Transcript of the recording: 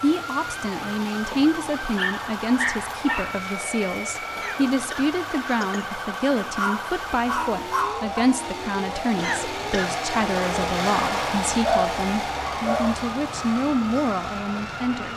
He obstinately maintained his opinion against his keeper of the seals. He disputed the ground with the guillotine foot by foot against the crown attorneys, those chatterers of the law, as he called them, and into which no moral element entered.